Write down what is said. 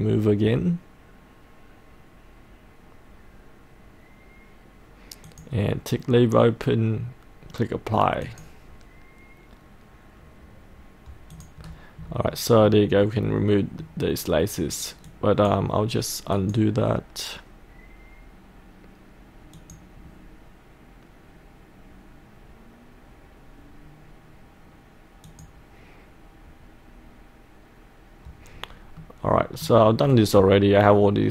again. And tick leave open, click apply. Alright, so there you go, we can remove these laces, but I'll just undo that. Alright, so I've done this already. I have all these